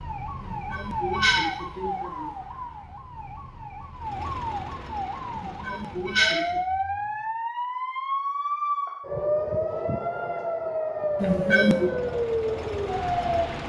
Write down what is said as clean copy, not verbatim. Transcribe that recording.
(no speech)